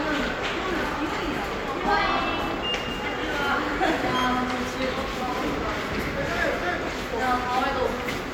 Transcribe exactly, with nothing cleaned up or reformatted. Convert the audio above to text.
(no speech)